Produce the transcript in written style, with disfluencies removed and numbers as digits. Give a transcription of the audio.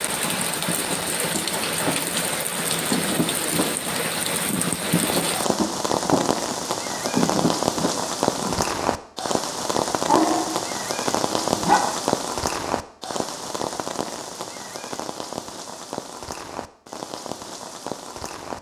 (no speech)